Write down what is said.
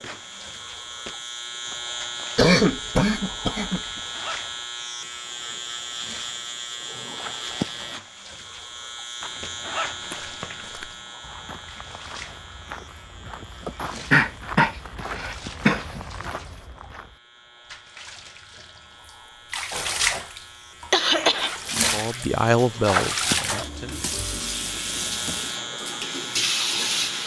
The Isle of Bells.